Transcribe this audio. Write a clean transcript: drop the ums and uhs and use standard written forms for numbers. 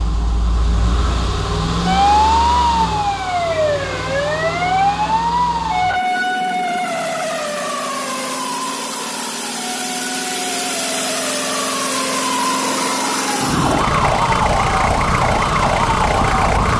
(no speech)